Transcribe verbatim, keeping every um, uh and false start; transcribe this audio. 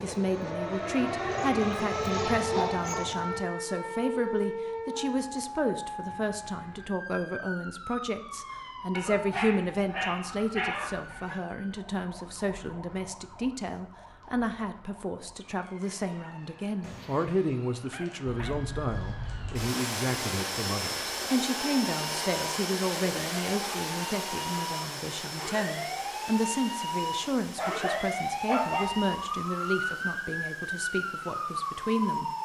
This maidenly retreat had in fact impressed Madame de Chantelle so favourably that she was disposed for the first time to talk over Owen's projects, and as every human event translated itself for her into terms of social and domestic detail, Anna had perforce to travel the same round again. Hard-hitting was the feature of his own style, and he exacted it from others. When she came downstairs, he was already in the oak room with Effie and Madame de Chantelle, and the sense of reassurance which his presence gave her was merged in the relief of not being able to speak of what was between them.